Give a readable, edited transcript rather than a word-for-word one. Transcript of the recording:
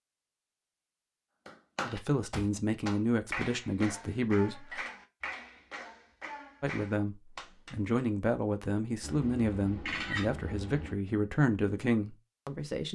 The Philistines, making a new expedition against the Hebrews, fight with them, and joining battle with them, he slew many of them, and after his victory he returned to the king. Conversation.